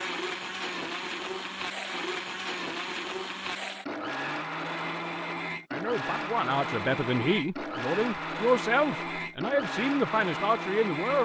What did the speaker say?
I know but one archer better than he. Lordy, yourself, and I have seen the finest archery in the world.